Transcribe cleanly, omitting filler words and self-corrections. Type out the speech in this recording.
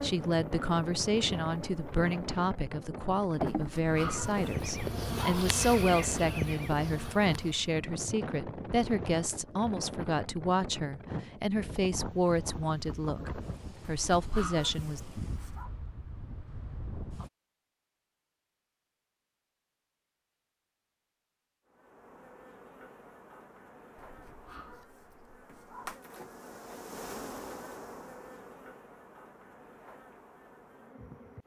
She led the conversation on to the burning topic of the quality of various ciders, and was so well seconded by her friend who shared her secret that her guests almost forgot to watch her, and her face wore its wonted look. Her self-possession was